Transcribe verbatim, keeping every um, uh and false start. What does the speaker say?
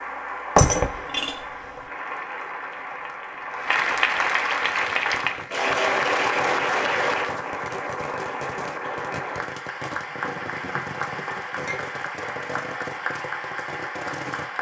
(no speech)